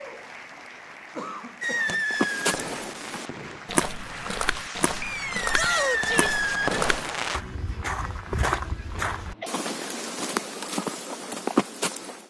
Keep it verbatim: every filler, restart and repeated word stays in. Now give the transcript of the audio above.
(no speech)